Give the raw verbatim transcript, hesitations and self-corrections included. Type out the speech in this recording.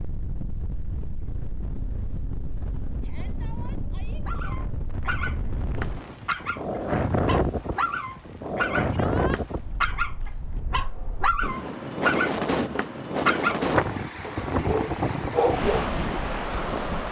(no speech)